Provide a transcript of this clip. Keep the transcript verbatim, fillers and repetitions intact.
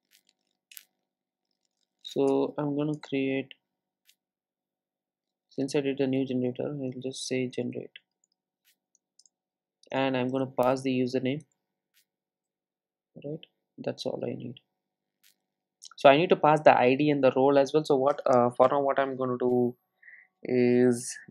So I'm going to create, since I did a new generator, I'll just say generate, and I'm going to pass the username. Right, that's all I need. So I need to pass the I D and the role as well. So what uh, for now what I'm going to do is